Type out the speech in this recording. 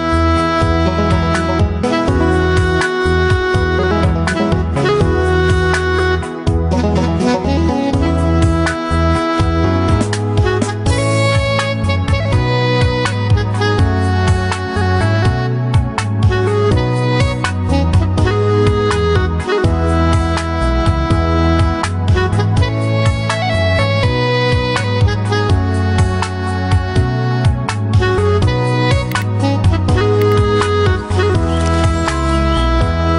(no speech)